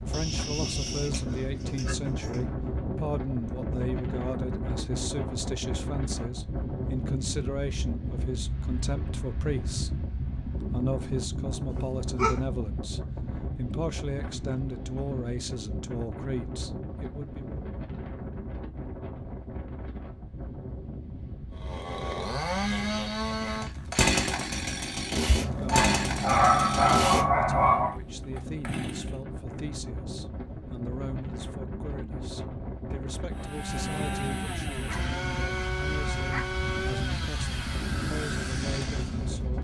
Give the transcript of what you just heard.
French philosophers in the 18th century pardoned what they regarded as his superstitious fancies in consideration of his contempt for priests and of his cosmopolitan benevolence, impartially extended to all races and to all creeds. It would be which the Athenians felt for Theseus and the Romans for Quirinus. The respectable society of which he was a member, as an apostle, composed of a lay governor